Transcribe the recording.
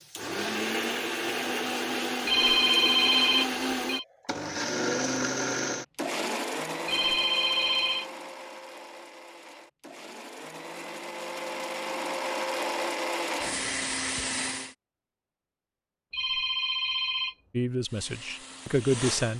Read this message. Make a good descent.